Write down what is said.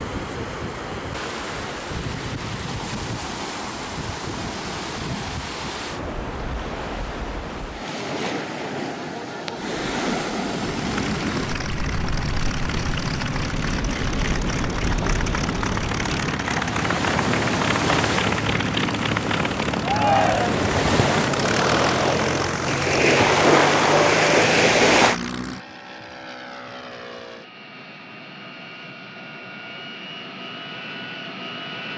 (no speech)